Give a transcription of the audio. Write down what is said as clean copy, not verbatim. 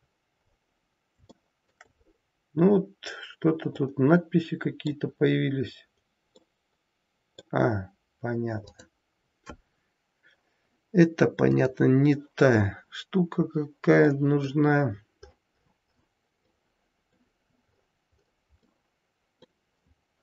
Ну вот что-то тут надписи какие-то появились. Понятно. Это, понятно, не та штука, какая нужна.